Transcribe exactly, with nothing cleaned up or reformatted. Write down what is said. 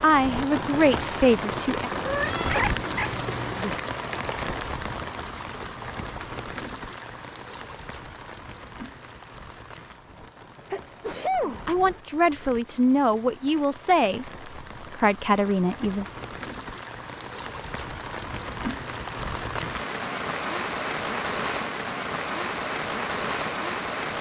I have a great favor to ask. I want dreadfully to know what you will say, cried Katerina eagerly.